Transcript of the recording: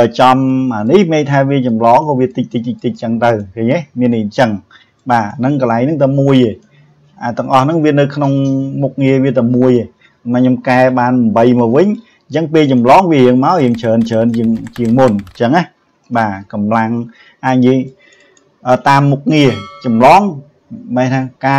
chăm mà ní mê thay vi chùm ló của việc tịch chẳng từ thì nhé miền này chẳng bà nâng cái lấy nâng tầm mùi gì tầng on nâng viên nơi không một nghề viên tầm mùi gì mà nhầm cài bàn bày mà vĩnh chẳng bê chùm ló vì máu hiện trơn chuyện mồn chẳng á bà cầm lăng ai gì tam một nghề chùm ló mày thằng ca